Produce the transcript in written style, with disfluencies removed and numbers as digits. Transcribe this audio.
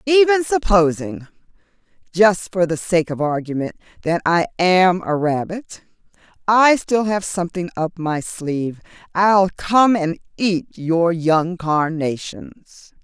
Even supposing, just for the sake of argument, that I am a rabbit, I still have something up my sleeve. I'll come and eat your young carnations.